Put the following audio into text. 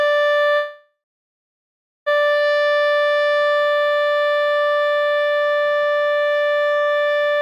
(no speech)